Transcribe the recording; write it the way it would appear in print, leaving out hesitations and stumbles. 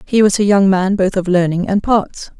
He was a young man both of learning and parts.